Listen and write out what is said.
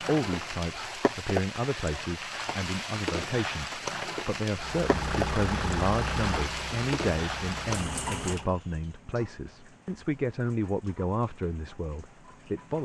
All these types appear in other places and in other locations, but they are certain to be present in large numbers any day in any of the above named places. Since we get only what we go after in this world, it follows